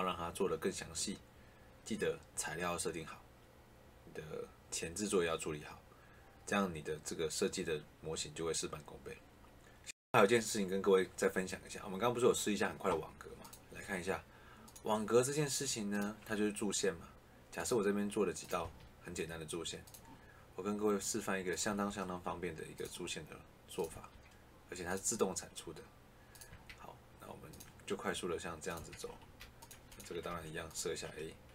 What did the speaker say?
让它做得更详细。记得材料要设定好，你的前置作业要处理好，这样你的这个设计的模型就会事半功倍。还有一件事情跟各位再分享一下，我们刚刚不是有试一下很快的网格嘛？来看一下网格这件事情呢，它就是柱线嘛。假设我这边做了几道很简单的柱线，我跟各位示范一个相当方便的一个柱线的做法，而且它是自动产出的。好，那我们就快速的像这样子走，这个当然一样设一下 A，